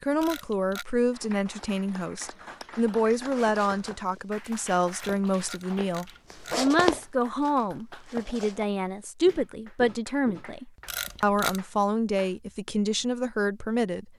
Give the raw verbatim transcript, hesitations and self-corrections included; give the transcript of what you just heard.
Colonel McClure proved an entertaining host, and the boys were led on to talk about themselves during most of the meal. I must go home, repeated Diana, stupidly but determinedly. Hour on the following day, if the condition of the herd permitted,